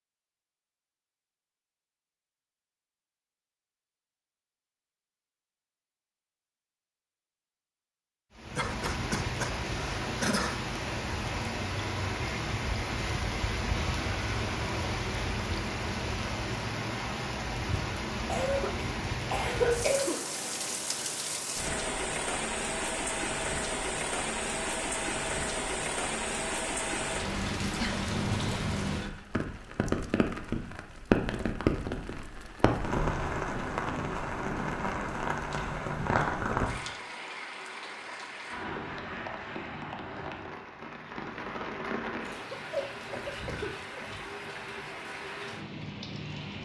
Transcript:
(no speech)